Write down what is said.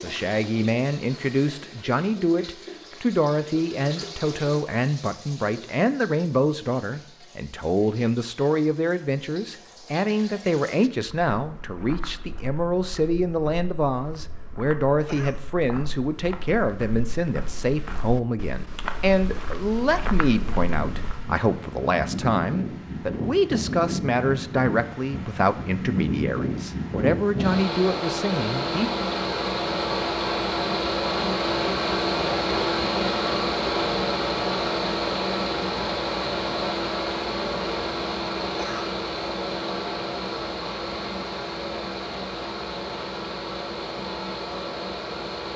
The Shaggy Man introduced Johnny Dooit to Dorothy and Toto and Button-Bright and the Rainbow's Daughter, and told him the story of their adventures, adding that they were anxious now to reach the Emerald City in the Land of Oz, where Dorothy had friends who would take care of them and send them safe home again. And let me point out, I hope for the last time, that we discuss matters directly without intermediaries. Whatever Johnny Dooit was saying,